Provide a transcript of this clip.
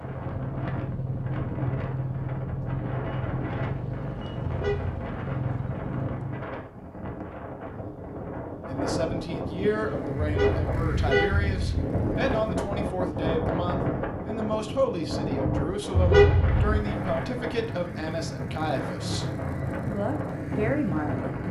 In the 17th year of the reign of Emperor Tiberius, and on the 24th day of the month, in the most holy city of Jerusalem, during the pontificate of Annas and Caiaphas. Look, very marvelous.